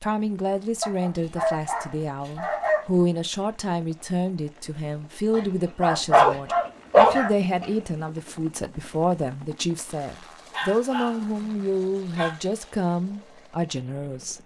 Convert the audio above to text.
Charming gladly surrendered the flask to the owl, who in a short time returned it to him filled with the precious water. After they had eaten of the food set before them, the chief said, "Those among whom you have just come are generous,